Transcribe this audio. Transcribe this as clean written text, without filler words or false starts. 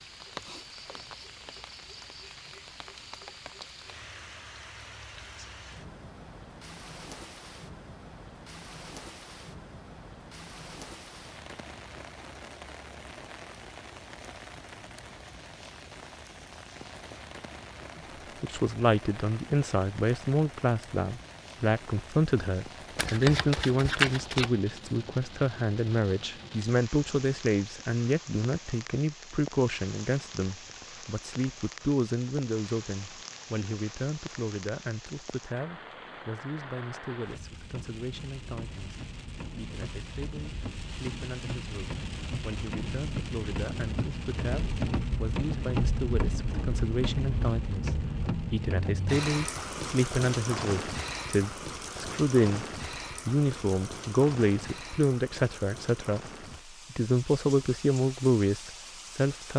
which was lighted on the inside by a small glass lamp. Black confronted her, and instantly went to Mr. Willis to request her hand in marriage. These men torture their slaves, and yet do not take any precaution against them, but sleep with doors and windows open. When he returned to Florida and took the town, was used by Mr. Willis with consideration and kindness, eaten at his table, sleeping under his roof. When he returned to Florida and took the town, was used by Mr. Willis with consideration and kindness, eating at his table, sleeping under his roof, till, screwed in, uniformed, gold-laced, plumed, etc., etc., it is impossible to see a more glorious, self